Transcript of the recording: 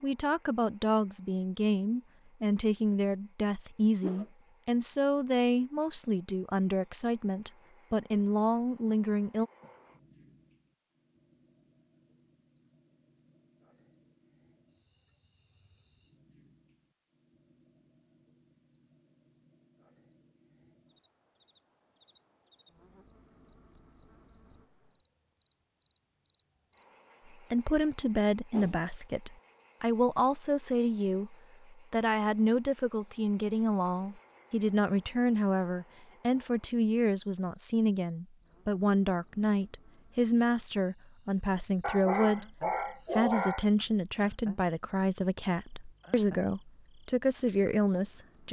We talk about dogs being game and taking their death easy, and so they mostly do under excitement, but in long, lingering illness. And put him to bed in a basket. I will also say to you that I had no difficulty in getting along. He did not return, however, and for 2 years was not seen again. But one dark night, his master, on passing through a wood, had his attention attracted by the cries of a cat. Years ago, took a severe illness,